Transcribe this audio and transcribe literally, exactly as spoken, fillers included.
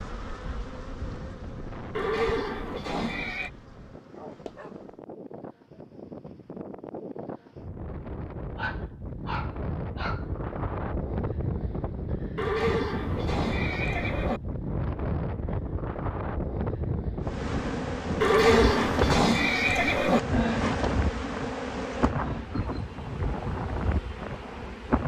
(no speech)